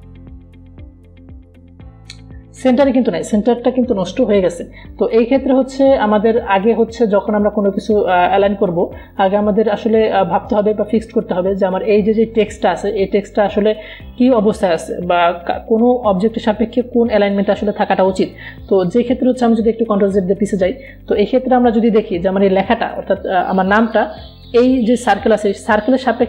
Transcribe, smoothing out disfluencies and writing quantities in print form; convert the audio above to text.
সেন্টারে কিন্তু নাই, সেন্টারটা কিন্তু নষ্ট হয়ে গেছে। তো এই ক্ষেত্রে হচ্ছে আমাদের আগে হচ্ছে যখন আমরা কোনো কিছু অ্যালাইন করব, আগে আমাদের আসলে ভাবতে হবে বা ফিক্সড করতে হবে যে আমার এই যে টেক্সটটা আছে এই টেক্সটটা আসলে কি অবস্থায় আছে বা কোনো অবজেক্টের সাপেক্ষে কোন অ্যালাইনমেন্ট আসলে থাকাটা উচিত। তো যে ক্ষেত্রে হচ্ছে আমি যদি একটু কন্ট্রোল জেড দিয়ে পিছিয়ে যাই, তো এই ক্ষেত্রে আমরা যদি দেখি যে আমার এই লেখাটা অর্থাৎ আমার নামটা এই যে সার্কেল আছে সার্কেলের সাপেক্ষে